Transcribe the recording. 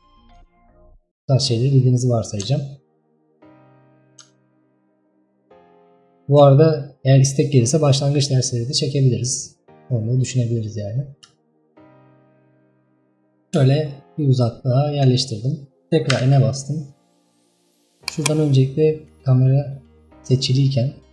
Bu tarz şeyleri bildiğinizi varsayacağım. Bu arada eğer istek gelirse başlangıç dersleri de çekebiliriz. Onu düşünebiliriz yani. Şöyle bir uzaklığa yerleştirdim. Tekrar N'e bastım. Şuradan öncelikle kamera seçiliyken